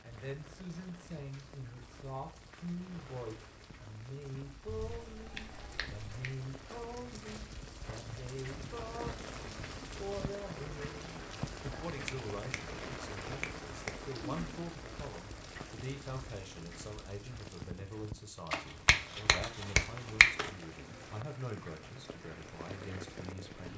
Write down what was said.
And then Susan sang in her soft, cool voice, "A maple leaf, a maple leaf, a maple leaf forever." Look, what exhilaration. It's fantastic. It's the one thought of the poem, the detailed passion of some agent of a benevolent society, all that in the plain words of the riddle. I have no grudges to gratify against these painters.